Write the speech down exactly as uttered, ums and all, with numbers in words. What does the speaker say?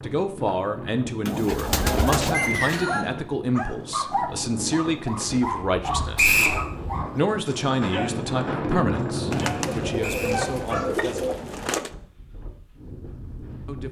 To go far and to endure, it must have behind it an ethical impulse, a sincerely conceived righteousness. Nor is the Chinese the type of permanence, which he has been so often.